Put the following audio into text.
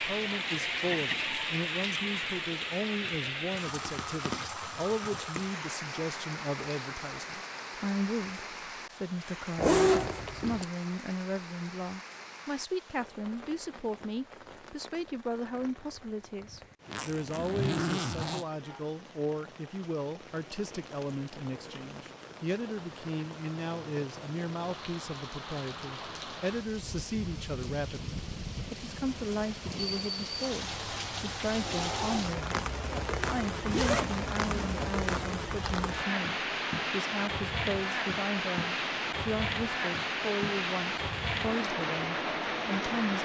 Parliament is full of it, and it runs newspapers only as one of its activities, all of which need the suggestion of advertisement. I would, said Mr. Carlyle, smothering an irreverent laugh. My sweet Catherine, do support me. Persuade your brother how impossible it is. There is always a psychological, or, if you will, artistic element in exchange. The editor became, and now is, a mere mouthpiece of the proprietor. Editors succeed each other rapidly. It has come to light that you were here before. His drive was a farm labourer. I have seen him spend hours and hours on foot in the snow, his hat, his clothes, his eyebrows, throughout whispers, all at once, poised for them, and turn his